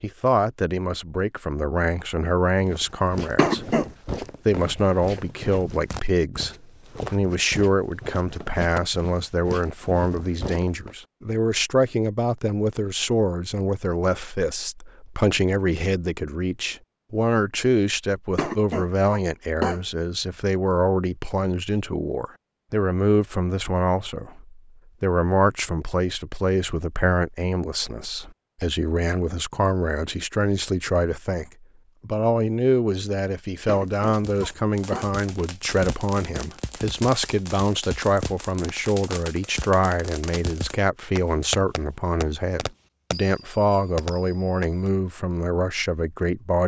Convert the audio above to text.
He thought that he must break from the ranks and harangue his comrades. They must not all be killed like pigs, and he was sure it would come to pass unless they were informed of these dangers. They were striking about them with their swords and with their left fists, punching every head they could reach. One or two stepped with over-valiant airs, as if they were already plunged into war. They were moved from this one also. They were marched from place to place with apparent aimlessness. As he ran with his comrades, he strenuously tried to think. But all he knew was that if he fell down, those coming behind would tread upon him. His musket bounced a trifle from his shoulder at each stride and made his cap feel uncertain upon his head. The damp fog of early morning moved from the rush of a great body